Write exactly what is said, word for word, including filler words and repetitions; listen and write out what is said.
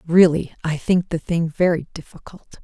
Really, I think the thing very difficult.